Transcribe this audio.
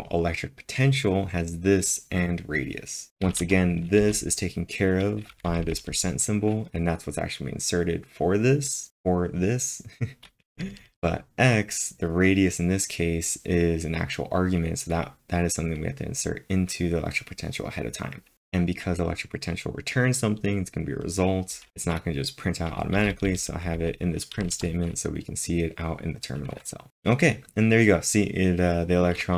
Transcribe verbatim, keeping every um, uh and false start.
electric potential has this and radius. Once again, this is taken care of by this percent symbol, and that's what's actually inserted for this, or this. But x, the radius in this case, is an actual argument, so that, that is something we have to insert into the electric potential ahead of time. And because electric potential returns something, it's going to be a result. It's not going to just print out automatically, so I have it in this print statement so we can see it out in the terminal itself. Okay, and there you go. See, it, uh, the electron